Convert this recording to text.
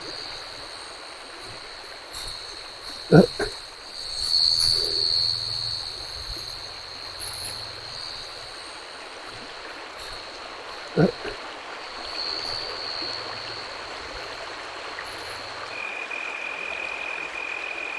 (no speech)